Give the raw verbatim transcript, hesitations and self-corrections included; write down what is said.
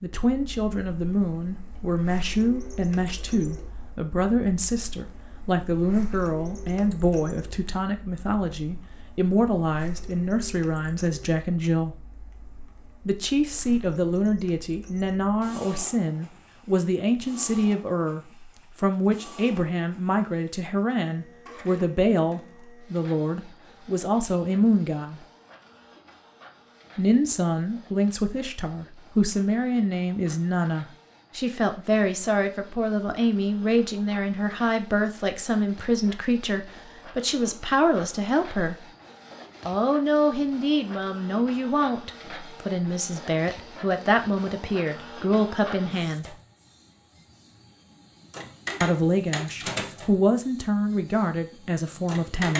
The twin children of the Moon were Mashu and Mashtu, a brother and sister, like the lunar girl and boy of Teutonic mythology, immortalized in nursery rhymes as Jack and Jill. The chief seat of the lunar deity Nannar or Sin was the ancient city of Ur, from which Abraham migrated to Haran, where the Baal, the Lord, was also a moon god. Ninsun links with Ishtar, whose Sumerian name is Nanna. She felt very sorry for poor little Amy, raging there in her high berth like some imprisoned creature, but she was powerless to help her. "Oh, no, hindeed, mum, no you won't," put in Missus Barrett, who at that moment appeared, gruel cup in hand. Out of Lagash, who was in turn regarded as a form of Tammuz.